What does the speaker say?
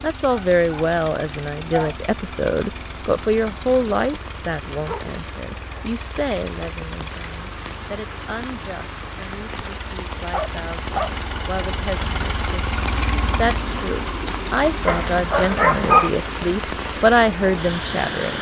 That's all very well as an idyllic episode, but for your whole life, that won't answer. You say, Levin went on, that it's unjust for me to receive 5,000 while the peasant has 50. That's true. I thought our gentlemen 'd be asleep, but I heard them chattering.